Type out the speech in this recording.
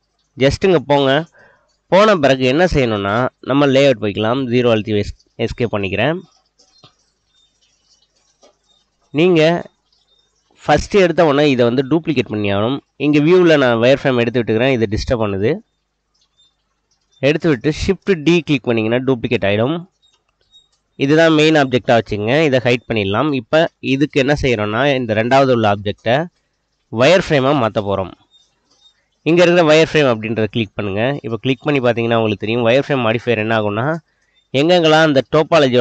Just இங்கே போங்க. போன பிறகு என்ன செய்யணும்னா நம்ம லேஅவுட் போய்க்கலாம். 0 அழுத்தி எஸ்கேப் பண்ணிக்கிறேன். நீங்கள் ஃபஸ்ட்டு எடுத்த உடனே இதை வந்து டூப்ளிகேட் பண்ணி ஆகணும். இங்கே வியூவில் நான் வயர் ஃப்ரேம் எடுத்து விட்டுக்கிறேன். இது டிஸ்டர்ப் பண்ணுது. எடுத்து விட்டு ஷிஃப்ட் டி கிளிக் பண்ணிங்கன்னா டூப்ளிகேட் ஆகிடும். இதுதான் மெயின் ஆப்ஜெக்டாக வச்சுங்க. இதை ஹைட் பண்ணிடலாம். இப்போ இதுக்கு என்ன செய்கிறோன்னா இந்த ரெண்டாவது உள்ள ஆப்ஜெக்டை வயர் ஃப்ரேமாக மாற்ற போகிறோம். இங்கே இருக்கிற வயர் ஃப்ரேம் அப்படின்றத கிளிக் பண்ணுங்கள். இப்போ கிளிக் பண்ணி பார்த்தீங்கன்னா உங்களுக்கு தெரியும் வயர் ஃப்ரேம் மாடிஃபையர் என்ன ஆகும்னா எங்கெங்கெல்லாம் அந்த டோபாலஜி